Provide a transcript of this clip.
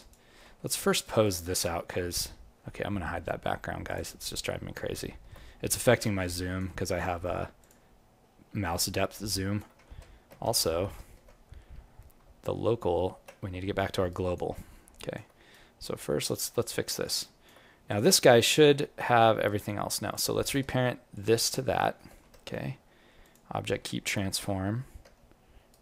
Let's first pose this out because, okay, I'm going to hide that background, guys. It's just driving me crazy. It's affecting my zoom because I have a mouse depth zoom. Also, the local, we need to get back to our global. Okay, so first let's fix this. Now this guy should have everything else now. So let's reparent this to that. Okay, object keep transform.